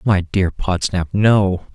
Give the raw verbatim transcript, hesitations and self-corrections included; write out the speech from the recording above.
My dear Podsnap, no.